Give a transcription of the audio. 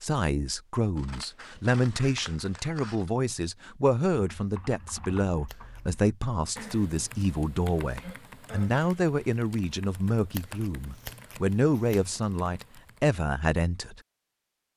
Sighs, groans, lamentations, and terrible voices were heard from the depths below as they passed through this evil doorway. And now they were in a region of murky gloom, where no ray of sunlight ever had entered.